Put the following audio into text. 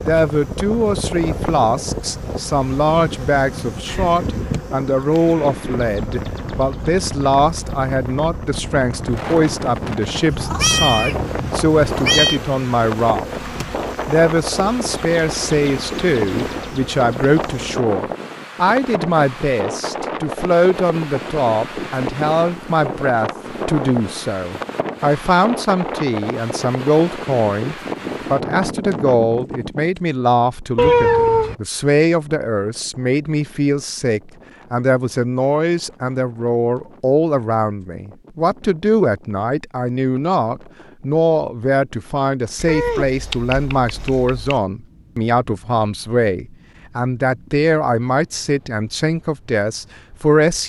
There were 2 or 3 flasks, some large bags of shot, and a roll of lead, but this last I had not the strength to hoist up to the ship's side so as to get it on my raft. There were some spare sails too, which I brought to shore. I did my best to float on the top and held my breath to do so. I found some tea and some gold coin, but as to the gold, it made me laugh to look at it. The sway of the earth made me feel sick, and there was a noise and a roar all around me. What to do at night I knew not, nor where to find a safe place to land my stores on, me out of harm's way, and that there I might sit and think of death, for as